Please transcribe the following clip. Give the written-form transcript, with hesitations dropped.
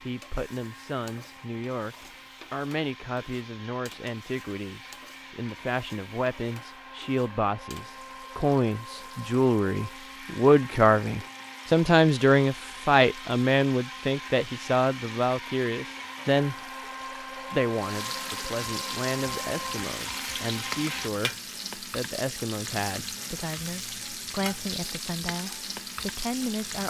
P. Putnam Sons, New York, are many copies of Norse antiquities in the fashion of weapons, shield bosses, coins, jewelry, wood carving. Sometimes during a fight, a man would think that he saw the Valkyries. Then they wanted the pleasant land of the Eskimos and the seashore that the Eskimos had. The gardener, glancing at the sundial. The 10 minutes are